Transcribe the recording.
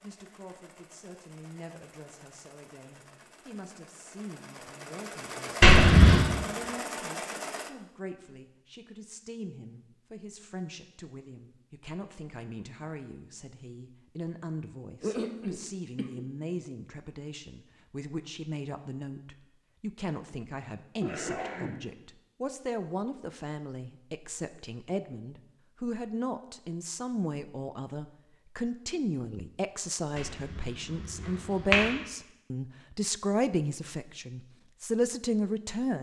Mr. Crawford would certainly never address her so again. He must have seen how gratefully she could esteem him for his friendship to William. "You cannot think I mean to hurry you," said he, in an under voice, perceiving the amazing trepidation with which she made up the note. "You cannot think I have any such object." Was there one of the family, excepting Edmund, who had not, in some way or other, continually exercised her patience and forbearance, describing his affection, soliciting a return